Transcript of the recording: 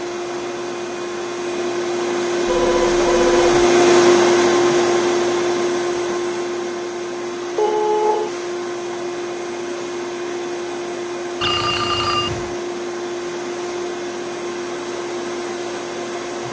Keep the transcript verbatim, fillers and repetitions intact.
(no speech)